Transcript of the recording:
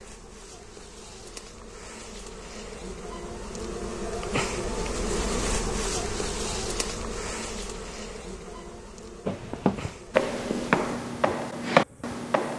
(no speech)